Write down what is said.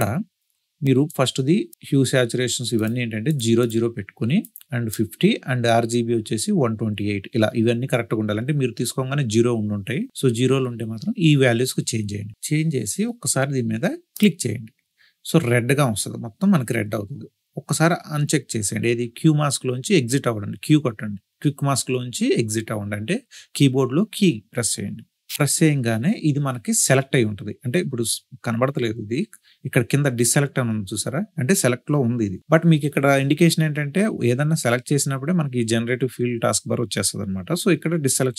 మీరు ఫస్ట్ది hue saturations ఇవన్నీ ఏంటంటే 0 పెట్టుకుని అండ్ 50 అండ్ RGB వచ్చేసి 128 ఇలా ఇవన్నీ కరెక్ట్గా ఉండాలంటే మీరు తీసుకోగానే 0 ఉంటాయి. సో 0లు ఉంటే మాత్రం ఈ వాల్యూస్కి చేంజ్ చేయండి. చేంజ్ చేసి ఒక్కసారి దీని మీద క్లిక్ చేయండి. సో రెడ్గా వస్తుంది, మొత్తం మనకి రెడ్ అవుతుంది. ఒక్కసారి అన్చెక్ చేసేయండి. ఏది క్యూ మాస్క్లోంచి ఎగ్జిట్ అవ్వడండి, క్యూ కొట్టండి, క్విక్ మాస్క్లోంచి ఎగ్జిట్ అవ్వండి. అంటే కీబోర్డ్లో కీ ప్రెస్ చేయండి. ప్రెస్ చేయగానే ఇది మనకి సెలెక్ట్ అయి ఉంటుంది. అంటే ఇప్పుడు కనబడతలేదు, ఇది ఇక్కడ కింద డిసెలెక్ట్ అని ఉంది చూసారా, అంటే సెలెక్ట్ లో ఉంది ఇది. బట్ మీకు ఇక్కడ ఇండికేషన్ ఏంటంటే ఏదన్నా సెలెక్ట్ చేసినప్పుడే మనకి జనరేటివ్ ఫీల్డ్ టాస్క్ బార్ వచ్చేస్తుంది అనమాట. సో ఇక్కడ డిసెలెక్ట్